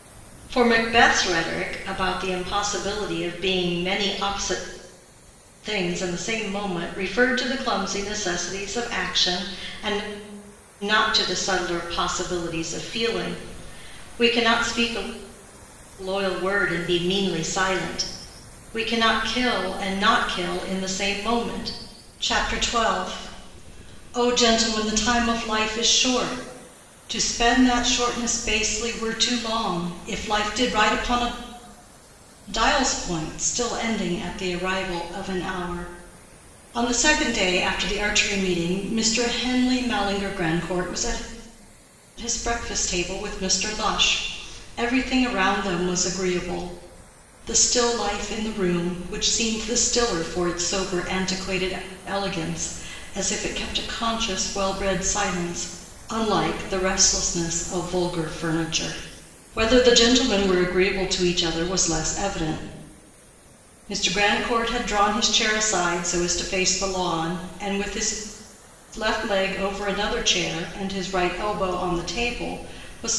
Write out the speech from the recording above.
For Macbeth's rhetoric about the impossibility of being many opposite things in the same moment referred to the clumsy necessities of action and not to the subtler possibilities of feeling. We cannot speak a loyal word and be meanly silent. We cannot kill and not kill in the same moment. Chapter 12. O gentlemen, the time of life is short. To spend that shortness basely were too long, if life did ride upon a dial's point, still ending at the arrival of an hour. On the second day after the archery meeting, Mr. Henley Mallinger Grandcourt was at his breakfast table with Mr. Lush. Everything around them was agreeable. The still life in the room, which seemed the stiller for its sober, antiquated elegance, as if it kept a conscious, well-bred silence, unlike the restlessness of vulgar furniture. Whether the gentlemen were agreeable to each other was less evident. Mr. Grandcourt had drawn his chair aside so as to face the lawn, and with his left leg over another chair and his right elbow on the table, was